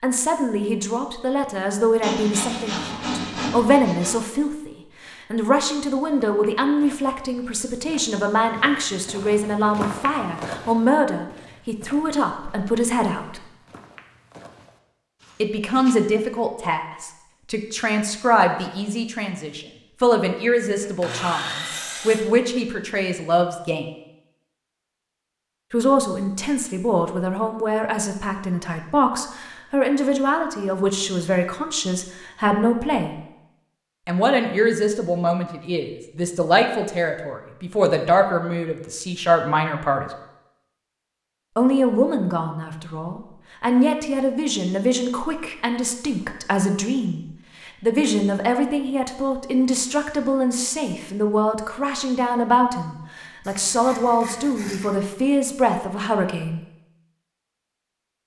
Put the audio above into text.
and suddenly he dropped the letter as though it had been something hot, or venomous, or filthy, and rushing to the window with the unreflecting precipitation of a man anxious to raise an alarm of fire or murder, he threw it up and put his head out. It becomes a difficult task to transcribe the easy transition, full of an irresistible charm, with which he portrays love's game. She was also intensely bored with her home where, as if packed in a tight box, her individuality, of which she was very conscious, had no play. And what an irresistible moment it is, this delightful territory, before the darker mood of the C-sharp minor partisan. Only a woman gone, after all, and yet he had a vision quick and distinct as a dream. The vision of everything he had thought indestructible and safe in the world crashing down about him, like solid walls do before the fierce breath of a hurricane.